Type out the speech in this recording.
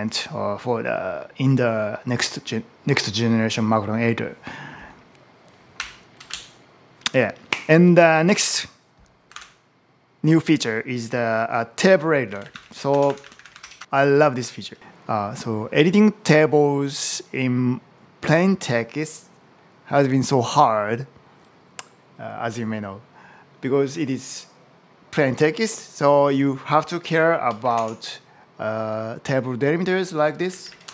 for in the next generation Macron 8. Yeah, and the next new feature is the tabulator. So I love this feature. So editing tables in plain text has been so hard, as you may know, because it is plain text. So you have to care about table delimiters like this.